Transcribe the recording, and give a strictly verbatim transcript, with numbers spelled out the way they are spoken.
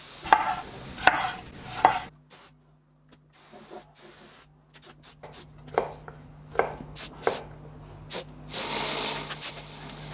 (no speech)